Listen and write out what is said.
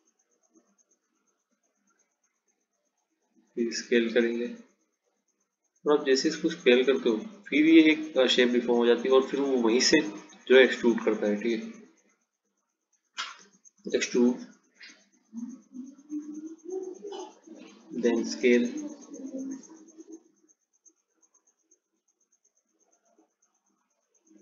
फिर स्केल करेंगे और आप जैसे इसको स्केल करते हो फिर ये एक शेप भी फॉर्म हो जाती है और फिर वो वहीं से जो है एक्सट्रूड करता है। ठीक है, एक्सट्रूड देन स्केल,